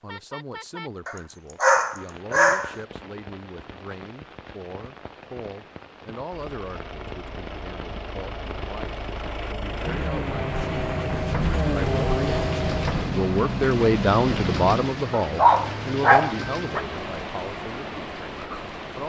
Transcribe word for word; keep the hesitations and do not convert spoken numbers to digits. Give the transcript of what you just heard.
On a somewhat similar principle, the unloading of ships laden with grain, ore, coal, and all other articles which can be handled in bulk worldwide will be carried out by machines which, by rolling action, will work their way down to the bottom of the hull and will then be elevated by a powerful lifting crane.